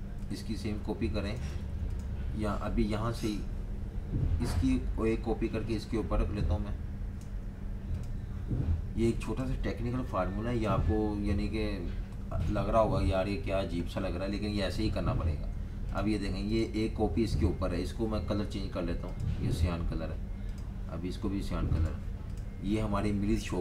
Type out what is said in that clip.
इसकी same copy करें, या अभी यहाँ से इसकी एक कॉपी करके इसके ऊपर रख लेता हूँ मैं। ये एक छोटा सा टेक्निकल फार्मूला है, ये आपको यानी कि लग रहा होगा यार ये क्या अजीब सा लग रहा है, लेकिन ये ऐसे ही करना पड़ेगा। अब ये देखें, ये एक कॉपी इसके ऊपर है, इसको मैं कलर चेंज कर लेता हूँ, ये सियान कलर है, अभी इसको भी सियान कलर। ये हमारी मिली शॉप